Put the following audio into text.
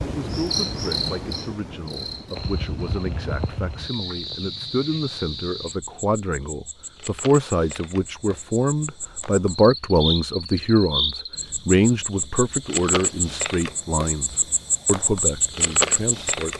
It was built of brick like its original, of which it was an exact facsimile, and it stood in the center of a quadrangle, the four sides of which were formed by the bark dwellings of the Hurons, ranged with perfect order in straight lines. Toward Quebec and transport